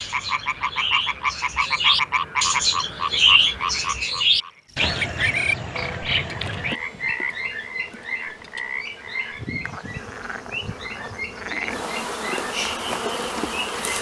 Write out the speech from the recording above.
(no speech)